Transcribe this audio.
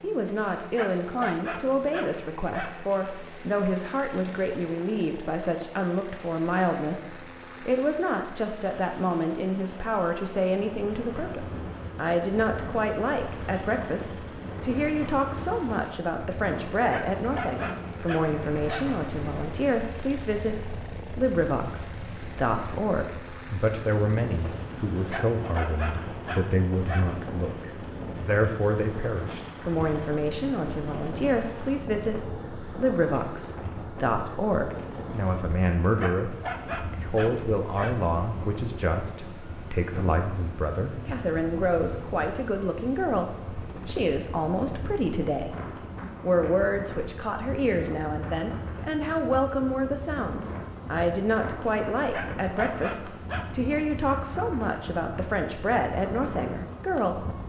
He was not ill inclined to obey this request, for, though his heart was greatly relieved by such unlooked-for mildness, it was not just at that moment in his power to say anything to the purpose. "I did not quite like, at breakfast, to hear you talk so much about the French bread at Northanger." For more information or to volunteer, please visit LibriVox.org. But there were many who were so hardened that they would not look. Therefore they perished. For more information or to volunteer, please visit LibriVox.org. Now if a man murdereth, behold, will our law, which is just, take the life of his brother? Catherine grows quite a good-looking girl. She is almost pretty today, were words which caught her ears now and then, and how welcome were the sounds. "I did not quite like, at breakfast, to hear you talk so much about the French bread at Northanger." "Girl,